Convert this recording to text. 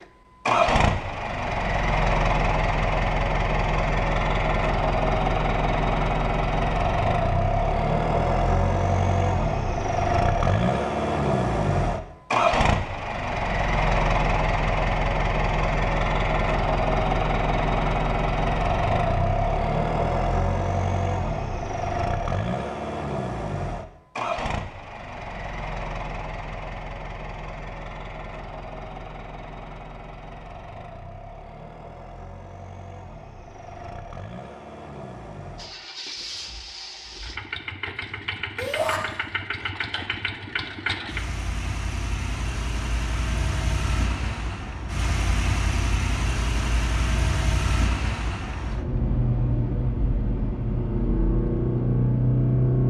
(no speech)